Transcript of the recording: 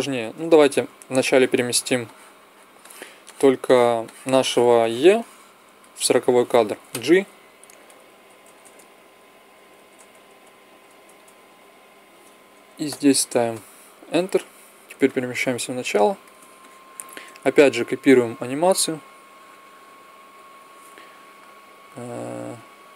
сложнее. Ну, давайте вначале переместим только нашего Е в 40-й кадр, G. И здесь ставим Enter. Теперь перемещаемся в начало. Опять же копируем анимацию.